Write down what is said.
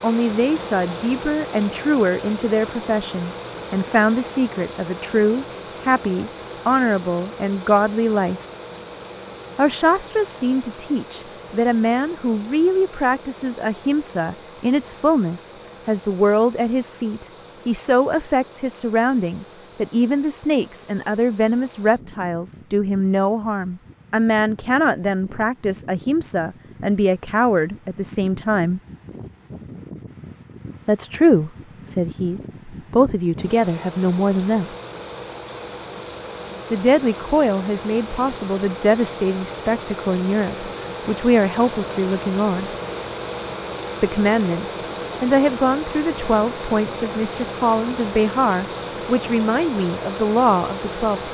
Only they saw deeper and truer into their profession, and found the secret of a true, happy, honorable, and godly life. Our Shastras seem to teach that a man who really practices ahimsa in its fullness has the world at his feet. He so affects his surroundings that even the snakes and other venomous reptiles do him no harm. A man cannot then practice ahimsa and be a coward at the same time. "That's true," said he. "Both of you together have no more than that." The deadly coil has made possible the devastating spectacle in Europe, which we are helplessly looking on. The commandments, and I have gone through the 12 points of Mr. Collins of Behar, which remind me of the law of the 12